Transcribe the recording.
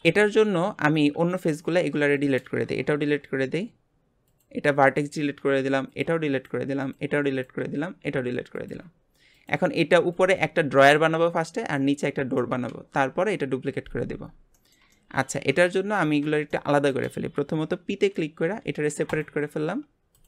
এটার জন্য আমি অন্য ফেসগুলো এগুলারে ডিলিট করে দিই, এটাও ডিলিট করে দিই, এটা ভার্টেক্স ডিলিট করে দিলাম, এটাও ডিলিট করে দিলাম, এটাও ডিলিট করে দিলাম, এটাও ডিলিট করে দিলাম। এখন এটা উপরে একটা ড্রয়ার বানাবো ফার্স্টে, আর নিচে একটা ডোর বানাবো, তারপরে এটা ডুপ্লিকেট করে দেব। আচ্ছা, এটার জন্য আমি এগুলো একটু আলাদা করে ফেলি। প্রথমত পিতে ক্লিক করে এটারে সেপারেট করে ফেললাম,